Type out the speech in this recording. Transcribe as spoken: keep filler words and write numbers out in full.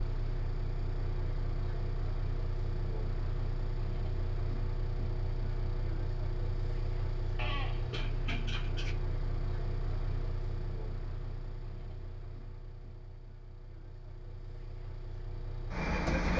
(no speech)